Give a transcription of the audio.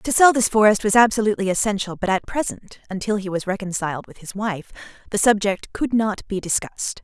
To sell this forest was absolutely essential, but at present, until he was reconciled with his wife, the subject could not be discussed.